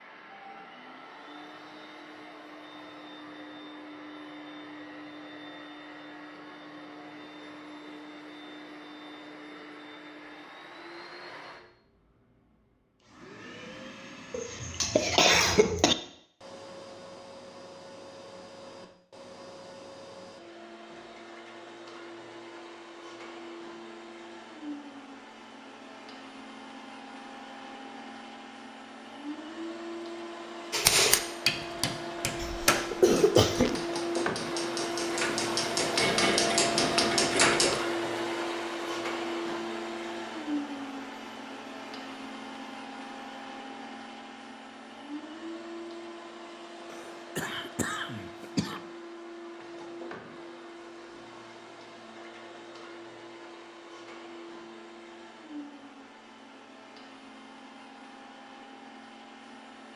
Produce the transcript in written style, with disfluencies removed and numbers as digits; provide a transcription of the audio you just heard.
(no speech)